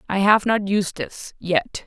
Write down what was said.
I have not used this yet.